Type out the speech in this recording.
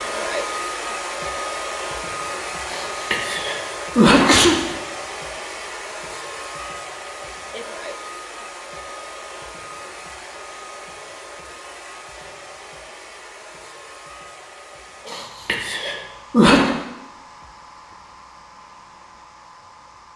(no speech)